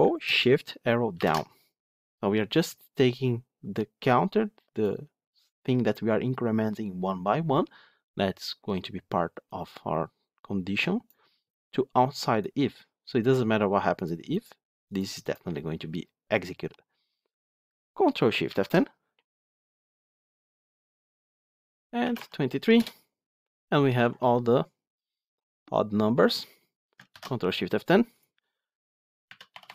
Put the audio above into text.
arrow, shift arrow down. So we are just taking the counter, the thing that we are incrementing one by one, that's going to be part of our condition, to outside the if. So it doesn't matter what happens in the if, this is definitely going to be executed. Control Shift F10 and 23, and we have all the odd numbers. Control Shift F10,